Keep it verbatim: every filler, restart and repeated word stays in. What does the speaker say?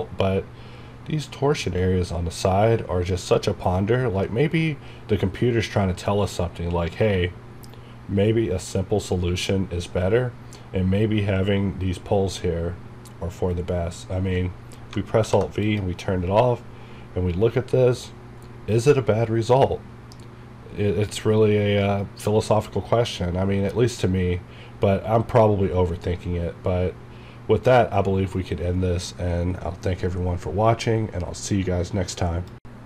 but these torsion areas on the side are just such a ponder. Like maybe the computer's trying to tell us something like, hey, maybe a simple solution is better, and maybe having these poles here are for the best. I mean, if we press Alt V and we turn it off and we look at this, is it a bad result? It, it's really a uh, philosophical question. I mean, at least to me, but I'm probably overthinking it. But with that, I believe we could end this, and I'll thank everyone for watching, and I'll see you guys next time.